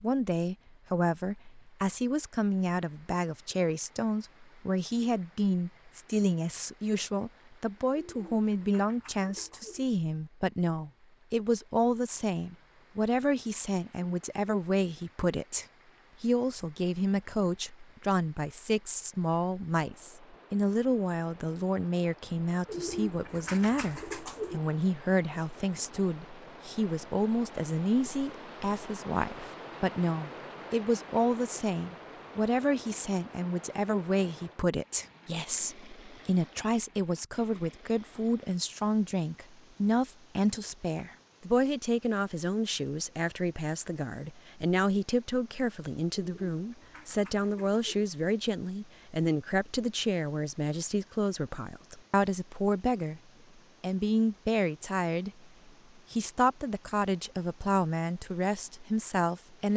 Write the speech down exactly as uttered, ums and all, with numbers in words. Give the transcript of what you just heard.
One day, however, as he was coming out of a bag of cherry stones, where he had been stealing as usual, the boy to whom it belonged chanced to see him. But no, it was all the same, whatever he said and whichever way he put it. He also gave him a coach drawn by six small mice. In a little while the Lord Mayor came out to see what was the matter, and when he heard how things stood, he was almost as uneasy as his wife. But no, it was all the same, whatever he said and whichever way he put it. Yes, in a trice it was covered with good food and strong drink, enough and to spare. The boy had taken off his own shoes after he passed the guard, and now he tiptoed carefully into the room, set down the royal shoes very gently, and then crept to the chair where His Majesty's clothes were piled. Out as a poor beggar, and being very tired, he stopped at the cottage of a ploughman to rest himself and